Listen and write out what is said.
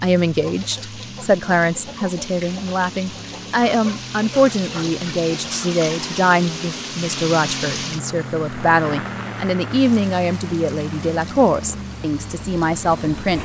I am engaged, said Clarence, hesitating and laughing. I am unfortunately engaged today to dine with Mr. Rochfort and Sir Philip Baddely, and in the evening I am to be at Lady Delacour's, to see myself in print